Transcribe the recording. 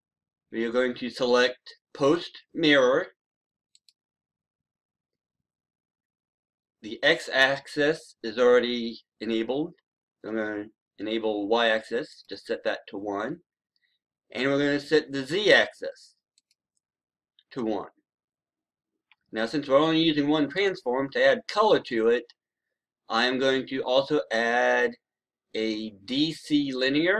You're going to select Post Mirror. The X-axis is already enabled. I'm going to enable Y-axis, just set that to 1. And we're going to set the Z-axis to 1. Now, since we're only using one transform, to add color to it, I'm going to also add a DC linear.